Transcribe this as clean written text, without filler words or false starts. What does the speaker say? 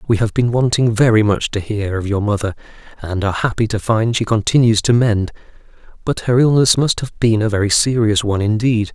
We have been wanting very much to hear of your mother, and are happy to find she continues to mend. But her illness must have been a very serious one indeed,